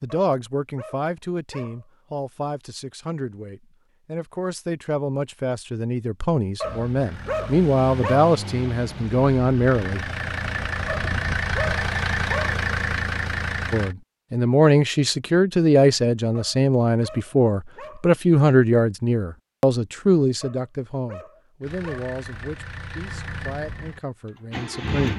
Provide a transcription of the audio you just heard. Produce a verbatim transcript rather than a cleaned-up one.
The dogs, working five to a team, haul five to six hundredweight. And of course, they travel much faster than either ponies or men. Meanwhile, the ballast team has been going on merrily. In the morning, she's secured to the ice edge on the same line as before, but a few hundred yards nearer. It's a truly seductive home, within the walls of which peace, quiet, and comfort reign supreme.